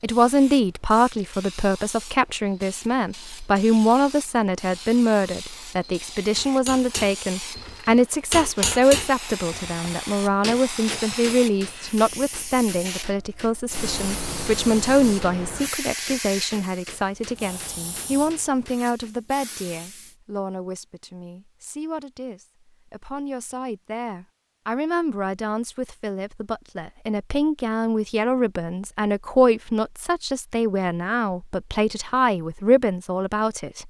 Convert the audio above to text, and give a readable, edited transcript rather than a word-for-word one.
It was indeed partly for the purpose of capturing this man, by whom one of the Senate had been murdered, that the expedition was undertaken, and its success was so acceptable to them that Morano was instantly released, notwithstanding the political suspicions which Montoni by his secret accusation had excited against him. "You want something out of the bed, dear," Lorna whispered to me. "See what it is, upon your side there." I remember I danced with Philip the butler in a pink gown with yellow ribbons and a coif not such as they wear now, but plaited high with ribbons all about it.